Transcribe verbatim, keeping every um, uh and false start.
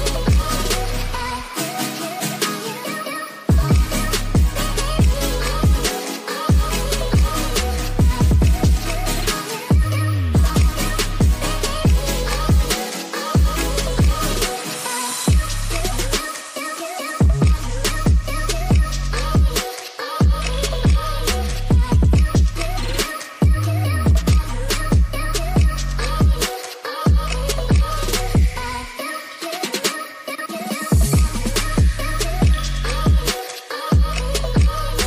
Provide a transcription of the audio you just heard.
(no speech)